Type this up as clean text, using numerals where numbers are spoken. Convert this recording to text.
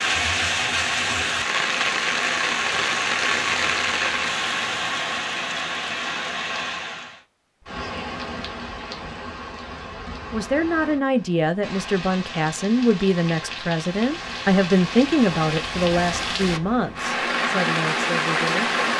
Was there not an idea that Mr. Bunkasson would be the next president? I have been thinking about it for the last 3 months, said Lance Silverberg.